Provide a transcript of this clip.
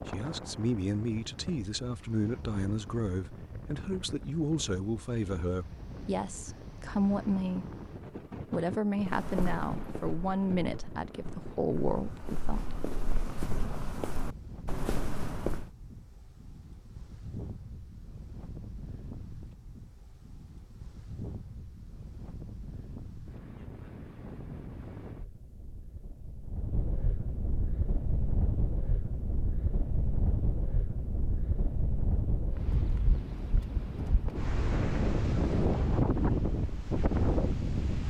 She asks Mimi and me to tea this afternoon at Diana's Grove, and hopes that you also will favor her. Yes, come what may. Whatever may happen now, for 1 minute I'd give the whole world a thought.